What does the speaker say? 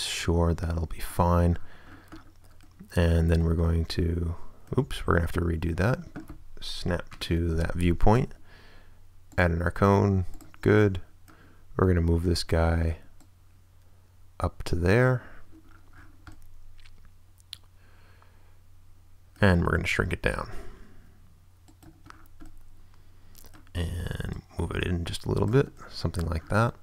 sure that'll be fine. And then we're going to, oops, we're going to have to redo that. Snap to that viewpoint. Add in our cone. Good. We're going to move this guy up to there. And we're going to shrink it down. And move it in just a little bit, something like that.